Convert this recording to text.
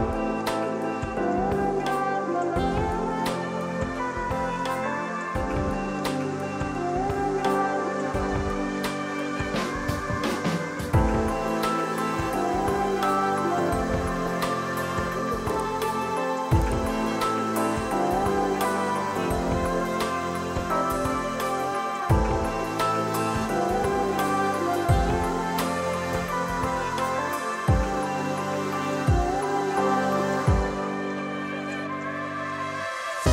(no speech)